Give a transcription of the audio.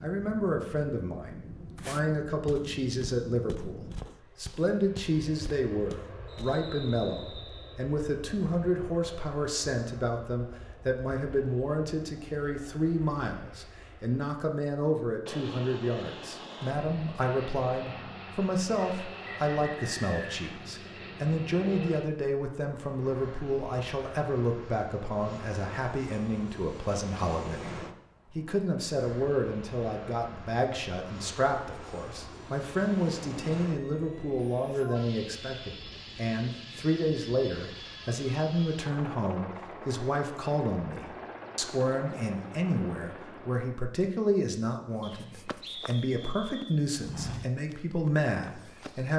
I remember a friend of mine buying a couple of cheeses at Liverpool. Splendid cheeses they were, ripe and mellow, and with a 200 horsepower scent about them that might have been warranted to carry 3 miles and knock a man over at 200 yards. "Madam," I replied, "for myself, I like the smell of cheese, and the journey the other day with them from Liverpool I shall ever look back upon as a happy ending to a pleasant holiday." He couldn't have said a word until I'd got bag shut and strapped, of course. My friend was detained in Liverpool longer than he expected, and 3 days later, as he hadn't returned home, his wife called on me. "Squirm in anywhere where he particularly is not wanted, and be a perfect nuisance and make people mad, and have